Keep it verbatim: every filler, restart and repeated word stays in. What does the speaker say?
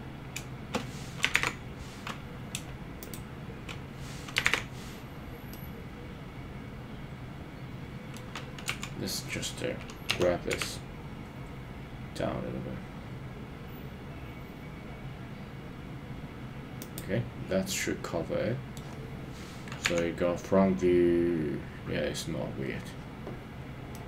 Let's just uh, grab this down a little bit. Okay, that should cover it. So you go from view, yeah, it's not weird.